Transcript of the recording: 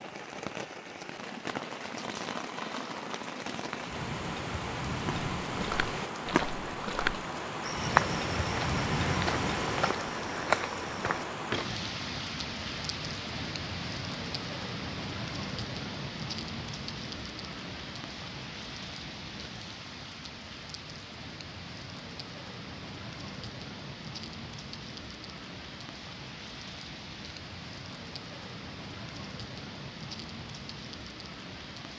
(no speech)